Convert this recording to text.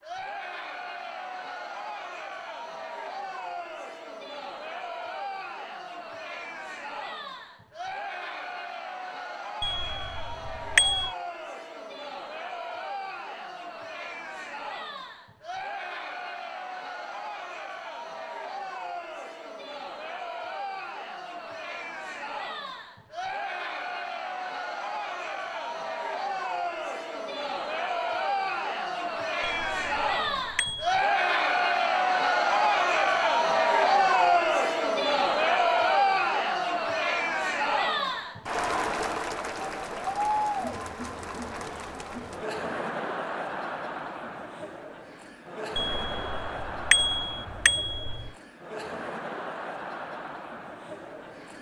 (no speech)